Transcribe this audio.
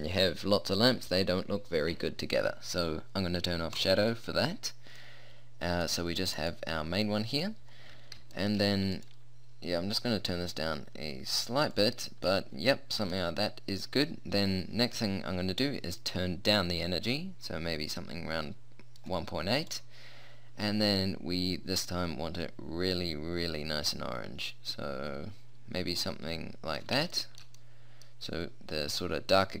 you have lots of lamps, they don't look very good together. So I'm going to turn off shadow for that. So we just have our main one here, and then I'm just going to turn this down a slight bit, but yep, somehow that is good. Then next thing I'm going to do is turn down the energy, so maybe something around 1.8, and then we this time want it really, really nice and orange, so maybe something like that. So the sort of darker